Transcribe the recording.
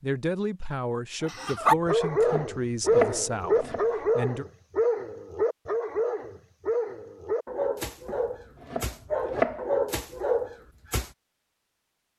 Their deadly power shook the flourishing countries of the South, and